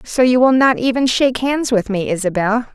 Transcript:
So you will not even shake hands with me, Isabel?